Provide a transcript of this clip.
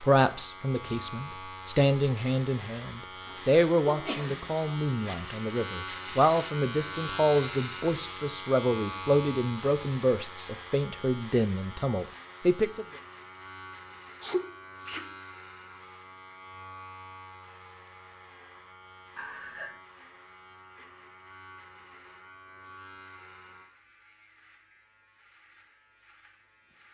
Perhaps from the casement, standing hand in hand, they were watching the calm moonlight on the river, while from the distant halls the boisterous revelry floated in broken bursts of faint-heard din and tumult. They picked up...